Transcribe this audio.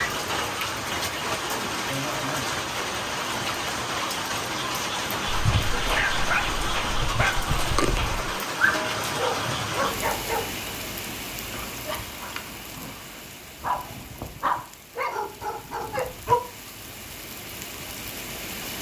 (no speech)